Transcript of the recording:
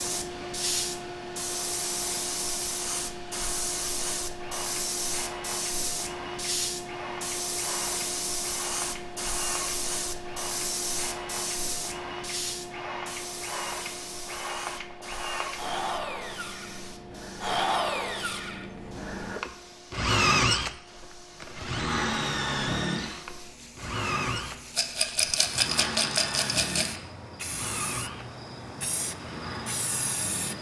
(no speech)